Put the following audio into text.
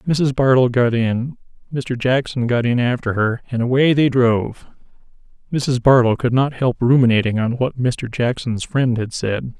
Mrs. Bartle got in. Mr. Jackson got in after her, and away they drove. Mrs. Bartle could not help ruminating on what Mr. Jackson's friend had said.